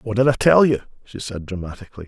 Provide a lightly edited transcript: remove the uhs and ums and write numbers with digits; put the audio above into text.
"What did I tell you?" she said dramatically.